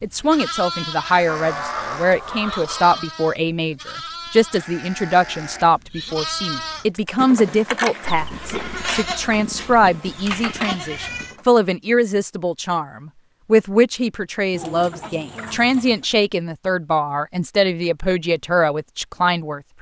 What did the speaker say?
It swung itself into the higher register, where it came to a stop before A major, just as the introduction stopped before C. It becomes a difficult task to transcribe the easy transition, full of an irresistible charm, with which he portrays love's game. Transient shake in the third bar, instead of the appoggiatura which Klindworth